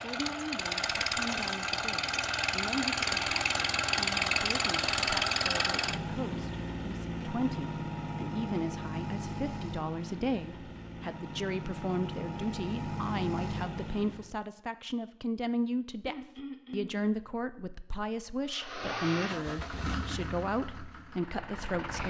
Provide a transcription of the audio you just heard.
Ordinary ways to come down the bridge, and then he could buildings attached further to the coast received $20, and even as high as $50 a day. Had the jury performed their duty, I might have the painful satisfaction of condemning you to death. He adjourned the court with the pious wish that the murderer should go out and cut the throats of